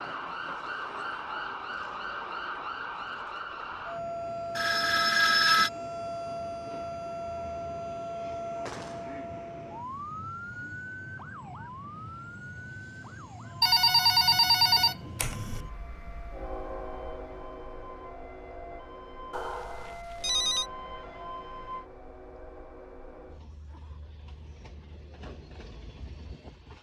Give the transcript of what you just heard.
(no speech)